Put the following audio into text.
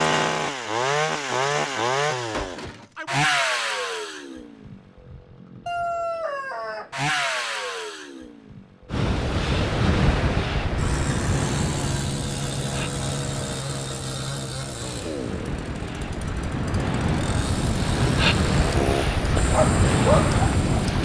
(no speech)